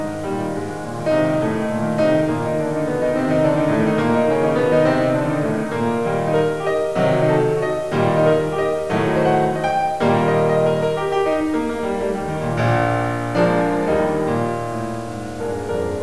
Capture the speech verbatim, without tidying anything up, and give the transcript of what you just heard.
(no speech)